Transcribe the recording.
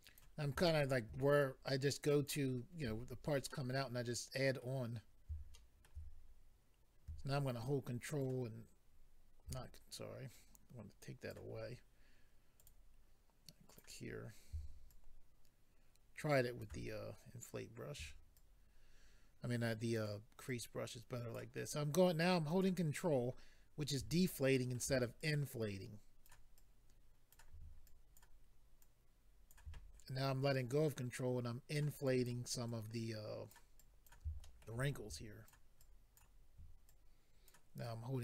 I'm kind of like where I just go to, you know, the parts coming out and I just add on. So now I'm going to hold control and I want to take that away. Click here. Tried it with the inflate brush. I mean, the crease brush is better like this. I'm holding control, which is deflating instead of inflating. And now I'm letting go of control and I'm inflating some of the wrinkles here. Now I'm holding